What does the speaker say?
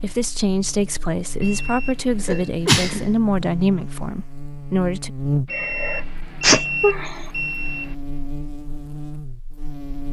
If this change takes place, it is proper to exhibit Apex in a more dynamic form, in order to...